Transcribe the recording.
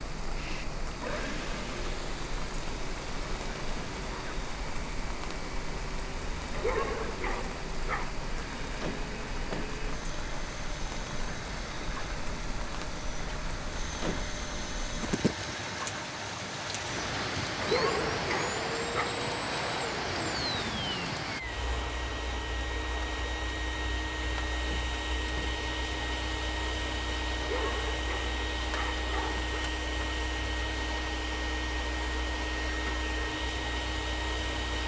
(no speech)